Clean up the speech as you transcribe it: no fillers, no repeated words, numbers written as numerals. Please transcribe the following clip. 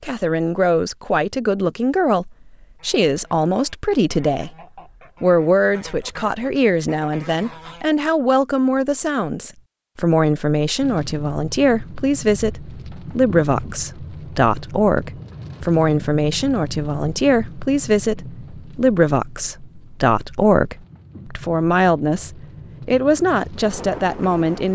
Catherine grows quite a good-looking girl. She is almost pretty today," were words which caught her ears now and then, and how welcome were the sounds. For more information or to volunteer, please visit LibriVox.org. For more information or to volunteer, please visit LibriVox.org. For mildness, it was not just at that moment in